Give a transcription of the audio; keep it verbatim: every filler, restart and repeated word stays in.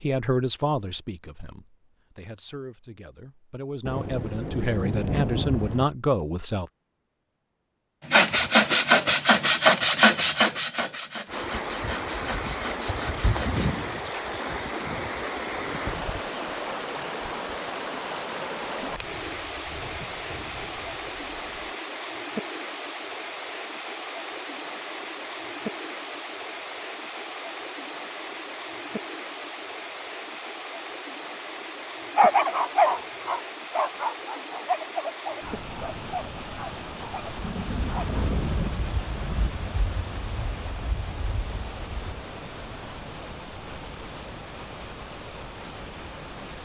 He had heard his father speak of him. They had served together, but it was now evident to Harry that Anderson would not go with South.